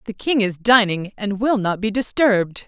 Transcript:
The king is dining and will not be disturbed.